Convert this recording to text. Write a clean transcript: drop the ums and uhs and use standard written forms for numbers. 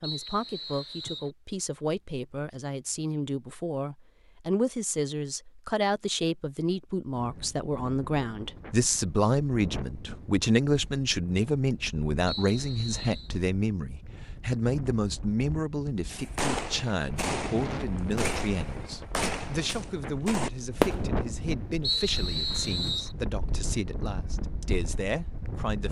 From his pocketbook, he took a piece of white paper, as I had seen him do before, and with his scissors cut out the shape of the neat boot marks that were on the ground. This sublime regiment, which an Englishman should never mention without raising his hat to their memory, had made the most memorable and effective charge recorded in military annals. The shock of the wound has affected his head beneficially, it seems, the doctor said at last. "There's there," cried the